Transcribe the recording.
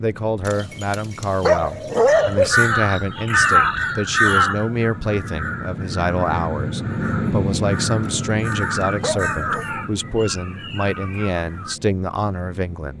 They called her Madame Carwell, and they seemed to have an instinct that she was no mere plaything of his idle hours, but was like some strange exotic serpent whose poison might in the end sting the honor of England.